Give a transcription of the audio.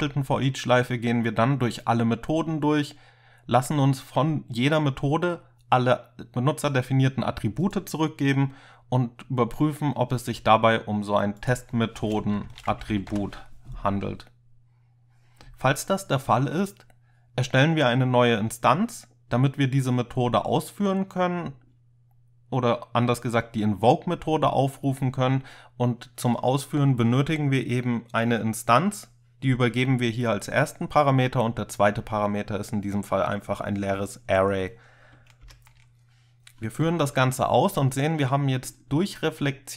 For Each Schleife gehen wir dann durch alle Methoden durch, lassen uns von jeder Methode alle benutzerdefinierten Attribute zurückgeben und überprüfen, ob es sich dabei um so ein Testmethoden-Attribut handelt. Falls das der Fall ist, erstellen wir eine neue Instanz, damit wir diese Methode ausführen können oder anders gesagt die Invoke-Methode aufrufen können, und zum Ausführen benötigen wir eben eine Instanz, die übergeben wir hier als ersten Parameter, und der zweite Parameter ist in diesem Fall einfach ein leeres Array. Wir führen das Ganze aus und sehen, wir haben jetzt durch Reflexion